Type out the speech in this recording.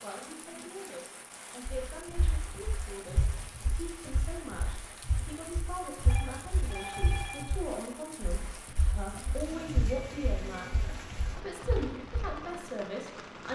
qualificazione è certamente istruzione chi pensa más y what is called a mathematical the two on the continent always what we are not but still you have that service